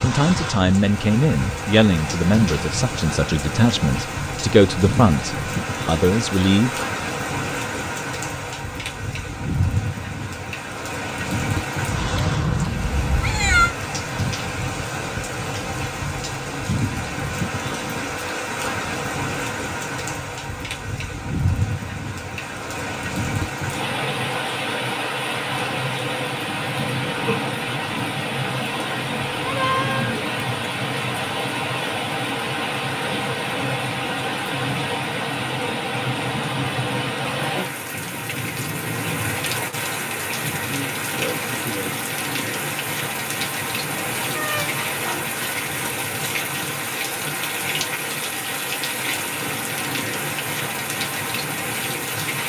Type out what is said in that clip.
From time to time men came in, yelling to the members of such and such a detachment to go to the front. Others relieved.